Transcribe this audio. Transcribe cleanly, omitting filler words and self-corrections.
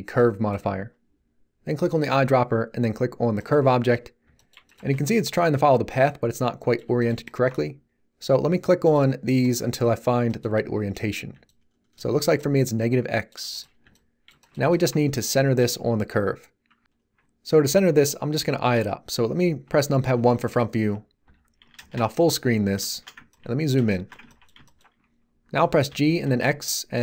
curve modifier. Then click on the eyedropper and then click on the curve object. And you can see it's trying to follow the path, but it's not quite oriented correctly. So let me click on these until I find the right orientation. So it looks like for me it's -x. Now we just need to center this on the curve. So to center this, I'm just going to eye it up. So let me press numpad 1 for front view, and I'll full screen this, and let me zoom in. Now I'll press G and then X, and